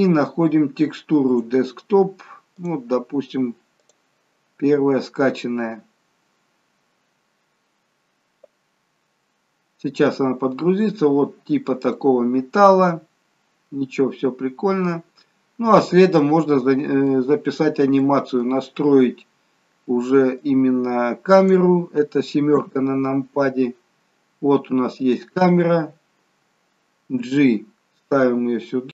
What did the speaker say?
И находим текстуру Desktop. Вот, допустим, первая скачанная. Сейчас она подгрузится. Вот типа такого металла. Ничего, все прикольно. Ну а следом можно записать анимацию, настроить уже именно камеру. Это 7 на нампаде. Вот у нас есть камера G. Ставим ее сюда.